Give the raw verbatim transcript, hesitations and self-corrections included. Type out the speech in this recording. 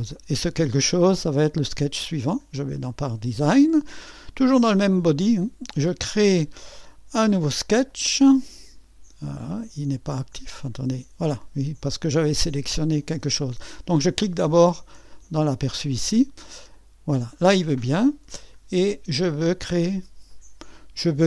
Et ce quelque chose, ça va être le sketch suivant. Je vais dans Part Design, toujours dans le même body. Hein. Je crée un nouveau sketch. Voilà, il n'est pas actif, attendez, voilà, oui, parce que j'avais sélectionné quelque chose. Donc je clique d'abord dans l'aperçu ici, voilà, là il veut bien, et je veux créer, je veux